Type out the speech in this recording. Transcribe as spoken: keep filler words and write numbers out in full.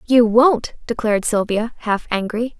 You won't, declared Sylvia, half angry.